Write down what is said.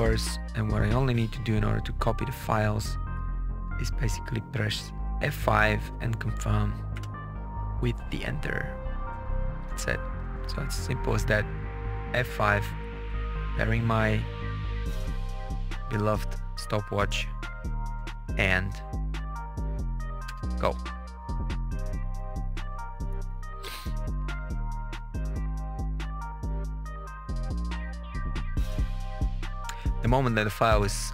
And what I only need to do in order to copy the files is basically press F5 and confirm with the enter. That's it. So it's simple as that. F5, pairing my beloved stopwatch, and go. The moment that the file is